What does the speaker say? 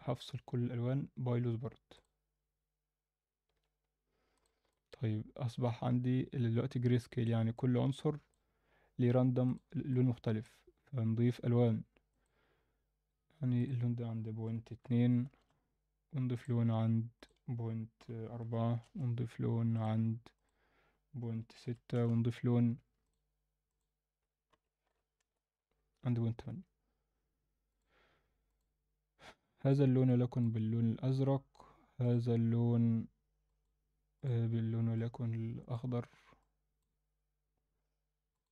هفصل كل الالوان باي لوز بارت. طيب اصبح عندي دلوقتي جري سكيل، يعني كل عنصر ليه راندوم لون مختلف، فنضيف الوان، يعني اللون ده عند 0.2 ونضيف لون عند 0.4 ونضيف لون عند 0.6 ونضيف لون عند 0.8. هذا اللون وليكن باللون الازرق، هذا اللون باللون وليكن الاخضر،